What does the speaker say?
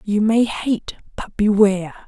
You may hate, but beware.